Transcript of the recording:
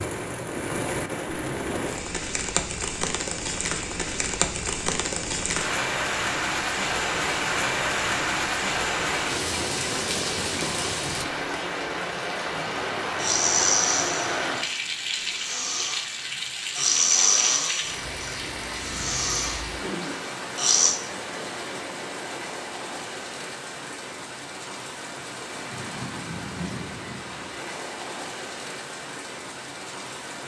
(no speech)